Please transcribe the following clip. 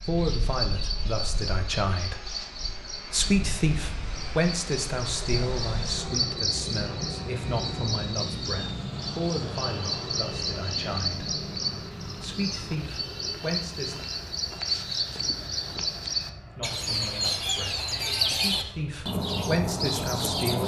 Poor violet, thus did I chide. Sweet thief, whence didst thou steal thy sweet that smells, if not from my love's breath? Poor violet, thus did I chide. Sweet thief, whence didst not from my love's breath? Sweet thief, whence didst thou steal